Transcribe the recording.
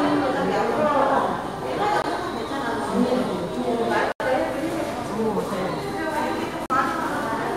(no speech)